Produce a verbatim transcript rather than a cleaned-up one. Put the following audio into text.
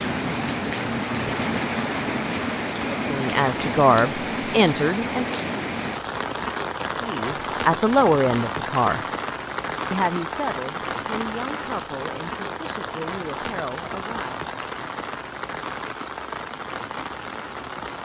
Seeing as to Garb, entered and at the lower end of the car. Had he settled when a young couple in suspiciously new apparel arrived.